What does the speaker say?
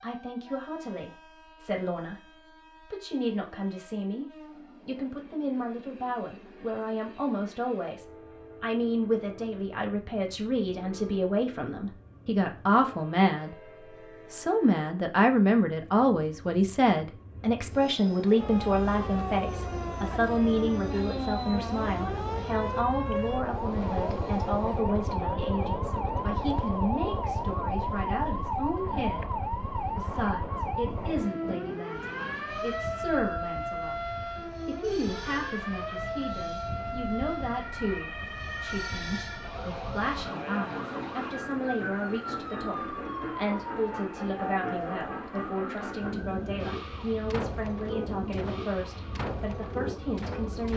"I thank you heartily," said Lorna; "but you need not come to see me. You can put them in my little bower, where I am almost always. I mean whither daily I repair to read, and to be away from them." He got awful mad, so mad that I remembered it always what he said. An expression would leap into her laughing face, a subtle meaning reveal itself in her smile, that held all the lore of womanhood and all the wisdom of the ages. Why, he can make stories right out of his own head. Besides, it isn't Lady Lancelot, it's Sir Lancelot. If you knew half as much as he does, you'd know that too, she finished, with flashing eyes. After some labour I reached the top, and halted to look about me well, before trusting to broad daylight. Niall was friendly and talkative at first, but at the first hint concerning